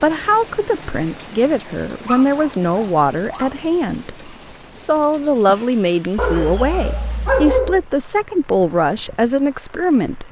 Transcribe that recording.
But how could the prince give it her when there was no water at hand? So the lovely maiden flew away. He split the second bulrush as an experiment,